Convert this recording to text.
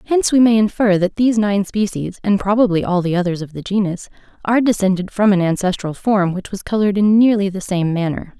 Hence we may infer that these 9 species, and probably all the others of the genus, are descended from an ancestral form which was colored in nearly the same manner.